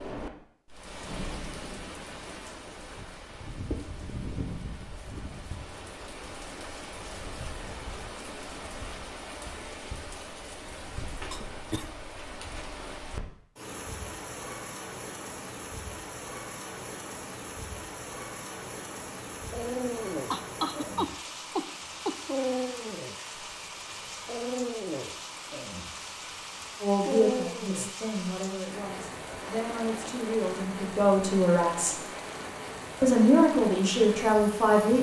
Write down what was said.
Well, beautiful, this thing, whatever it was. Then when it's too real, then you could go to a rest. It was a miracle that you should have traveled 5 weeks.